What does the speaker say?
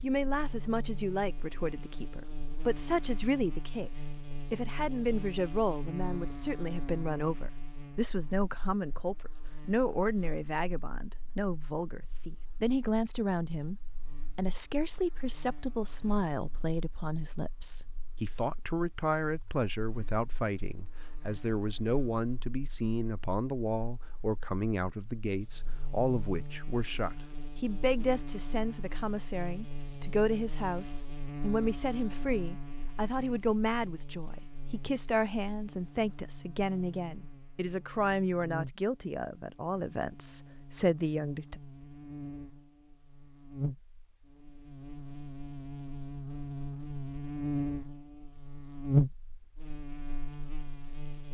"You may laugh as much as you like," retorted the keeper, "but such is really the case. If it hadn't been for Gevrol, the man would certainly have been run over." This was no common culprit, no ordinary vagabond, no vulgar thief. Then he glanced around him, and a scarcely perceptible smile played upon his lips. He thought to retire at pleasure without fighting, as there was no one to be seen upon the wall or coming out of the gates, all of which were shut. He begged us to send for the commissary, to go to his house, and when we set him free, I thought he would go mad with joy. He kissed our hands and thanked us again and again. "It is a crime you are not guilty of, at all events," said the young detective.